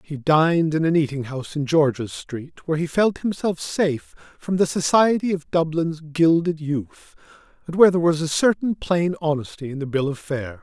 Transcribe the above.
He dined in an eating-house in George's Street, where he felt himself safe from the society of Dublin's gilded youth, and where there was a certain plain honesty in the bill of fare.